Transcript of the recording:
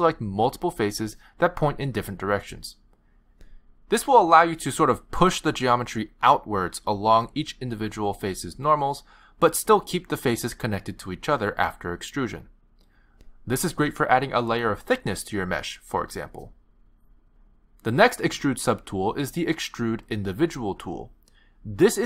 select multiple faces that point in different directions. This will allow you to sort of push the geometry outwards along each individual face's normals, but still keep the faces connected to each other after extrusion. This is great for adding a layer of thickness to your mesh, for example. The next Extrude subtool is the Extrude Individual tool. This is